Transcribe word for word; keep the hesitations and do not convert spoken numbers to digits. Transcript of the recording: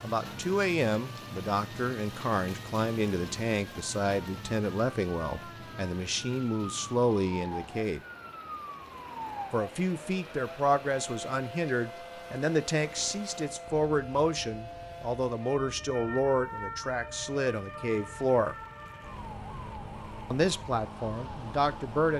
About two A M, the doctor and Carnes climbed into the tank beside Lieutenant Leffingwell, and the machine moved slowly into the cave. For a few feet their progress was unhindered, and then the tank ceased its forward motion, although the motor still roared and the track slid on the cave floor. On this platform, Doctor Bird